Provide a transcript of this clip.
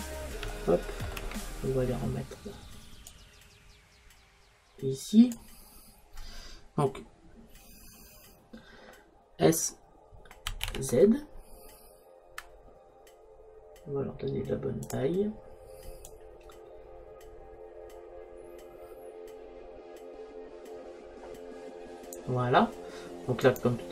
Hop, on va les remettre ici. Donc SZ, on va leur donner la bonne taille. Voilà, donc là comme tout